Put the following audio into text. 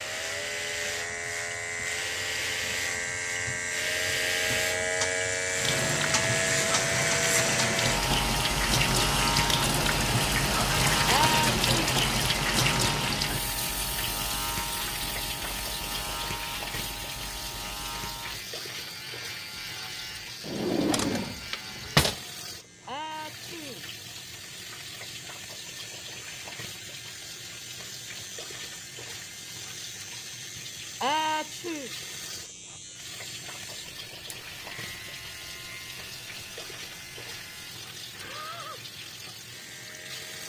(no speech)